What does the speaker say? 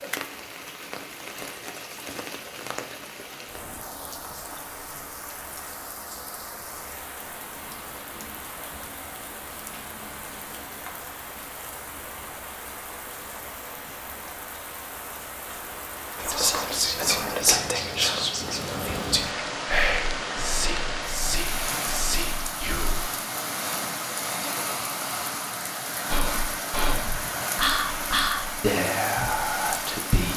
Dare to be